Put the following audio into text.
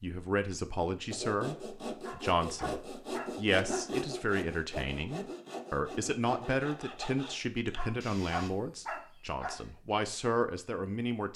You have read his apology, sir? Johnson. Yes, it is very entertaining. Is it not better that tenants should be dependent on landlords? Johnson. Why, sir, as there are many more